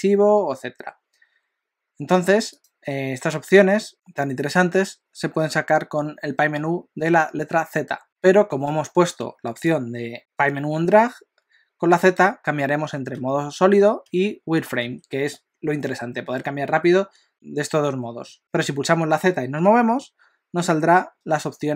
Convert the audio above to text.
archivo, etc. Entonces, estas opciones tan interesantes se pueden sacar con el PyMenu de la letra Z, pero como hemos puesto la opción de PyMenu on Drag, con la Z cambiaremos entre modo sólido y wireframe, que es lo interesante, poder cambiar rápido de estos dos modos. Pero si pulsamos la Z y nos movemos, nos saldrá las opciones